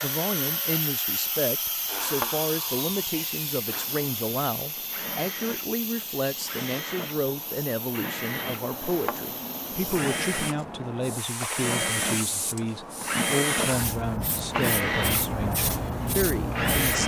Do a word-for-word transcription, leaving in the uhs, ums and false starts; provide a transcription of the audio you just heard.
The volume, in this respect, so far as the limitations of its range allow, accurately reflects the natural growth and evolution of our poetry. People were trooping out to the labours of the field by twos and threes, and all turned round to stare at the stranger. Very, in the